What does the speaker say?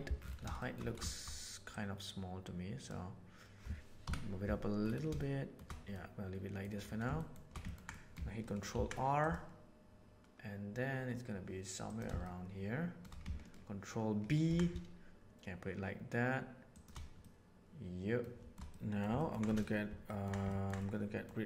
looks kind of small to me, so move it up a little bit. Yeah, we'll leave it like this for now. Now hit Control R, and then it's gonna be somewhere around here. Control B, can put it like that. Yep. Now I'm gonna get rid